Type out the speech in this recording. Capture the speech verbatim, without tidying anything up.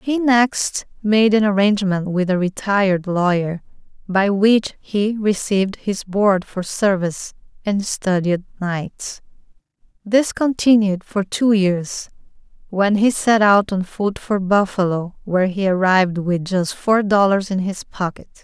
He next made an arrangement with a retired lawyer, by which he received his board for service and studied nights. This continued for two years. When he set out on foot for Buffalo, where he arrived with just four dollars in his pocket.